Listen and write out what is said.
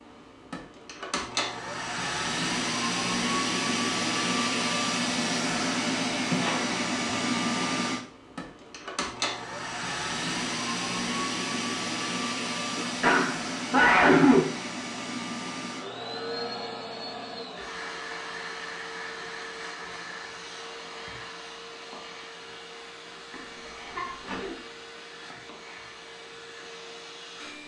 (no speech)